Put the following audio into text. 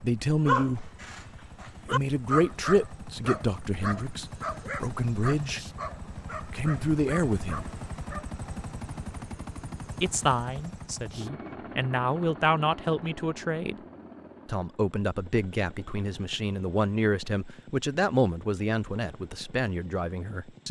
They tell me you made a great trip to get Dr. Hendricks. Broken bridge. Came through the air with him. "It's thine," said he. "And now wilt thou not help me to a trade?" Tom opened up a big gap between his machine and the one nearest him, which at that moment was the Antoinette with the Spaniard driving her.